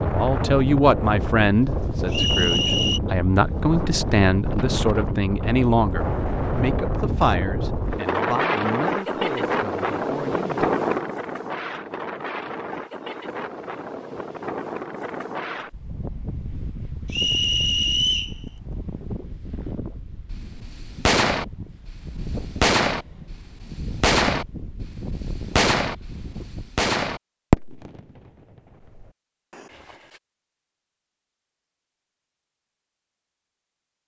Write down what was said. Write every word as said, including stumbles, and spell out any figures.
"I'll tell you what, my friend," said Scrooge, "I am not going to stand this sort of thing any longer. Make up the fires, and buy another full of them before you